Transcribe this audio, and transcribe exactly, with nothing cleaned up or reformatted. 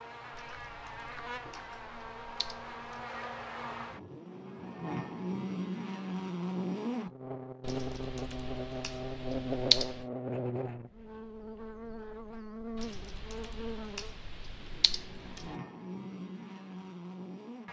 (no speech)